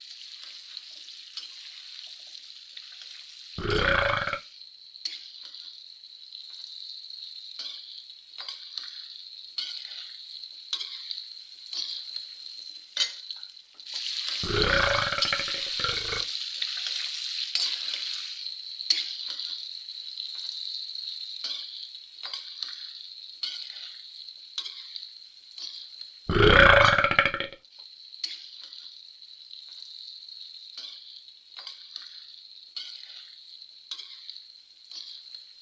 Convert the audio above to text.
(no speech)